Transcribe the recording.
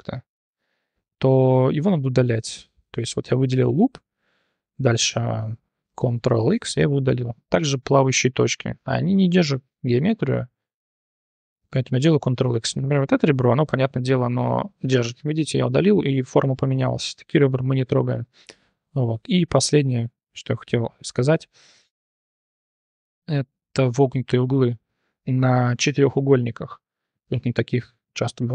как-то, то его надо удалять. То есть вот я выделил loop, дальше Ctrl-X, я его удалил. Также плавающие точки. Они не держат геометрию, поэтому я делаю Ctrl-X. Например, вот это ребро, оно, понятное дело, оно держит. Видите, я удалил, и форма поменялась. Такие ребра мы не трогаем. Вот. И последнее, что я хотел сказать, это вогнутые углы на четырехугольниках. Вот не таких часто бывает.